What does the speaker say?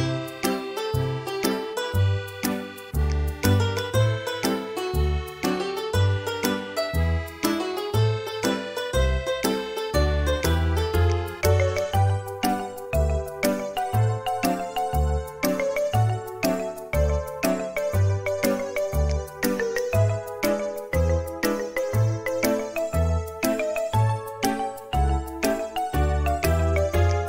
(no speech)